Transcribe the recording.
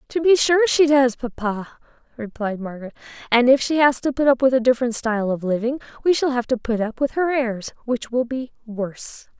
"To be sure she does, Papa," replied Margaret. "And if she has to put up with a different style of living, we shall have to put up with her airs, which will be worse."